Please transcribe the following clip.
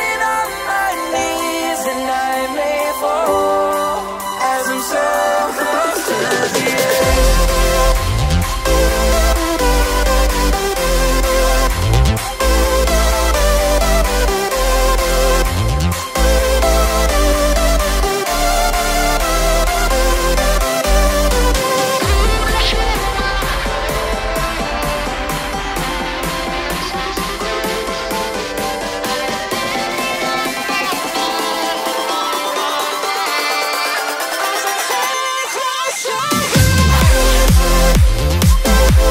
on my knees and I may fall as I'm so close to the edge.